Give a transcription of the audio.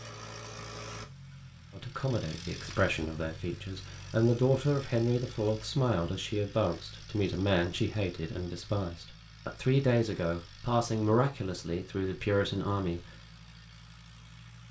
to accommodate the expression of their features, and the daughter of Henry IV. smiled as she advanced to meet a man she hated and despised. 3 days ago, passing miraculously through the Puritan army,